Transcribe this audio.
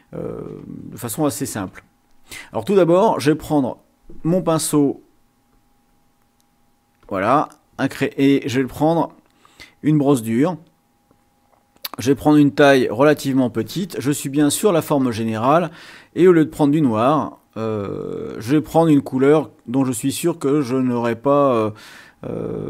de façon assez simple. Alors tout d'abord, je vais prendre mon pinceau, voilà, et je vais prendre une brosse dure. Je vais prendre une taille relativement petite, je suis bien sur la forme générale, et au lieu de prendre du noir, je vais prendre une couleur dont je suis sûr que je n'aurai pas